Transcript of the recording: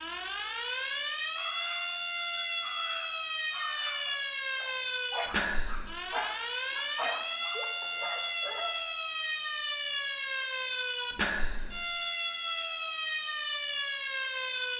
(no speech)